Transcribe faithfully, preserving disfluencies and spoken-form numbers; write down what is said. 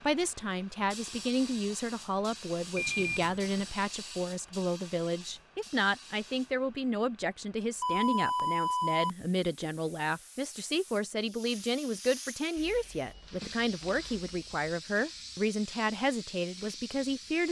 By this time, Tad was beginning to use her to haul up wood which he had gathered in a patch of forest below the village. "If not, I think there will be no objection to his standing up," announced Ned, amid a general laugh. "Mister Seaforth said he believed Jenny was good for ten years yet, with the kind of work he would require of her." The reason Tad hesitated was because he feared